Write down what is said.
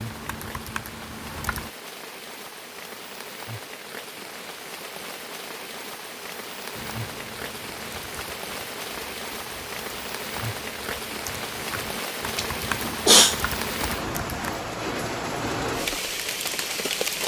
(no speech)